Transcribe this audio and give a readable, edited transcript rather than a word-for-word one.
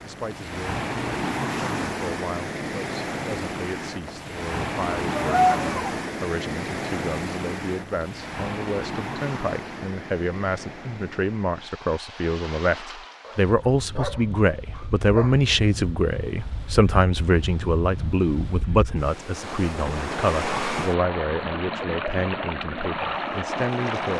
Despite his war for a while, but presently it ceased, or the fire was burning. A regiment of 2 guns led the advance on the western turnpike, and a heavier mass of infantry marched across the fields on the left. They were all supposed to be grey, but there were many shades of grey, sometimes verging to a light blue with butternut as the predominant colour. The library on which lay pen, ink and paper, and standing before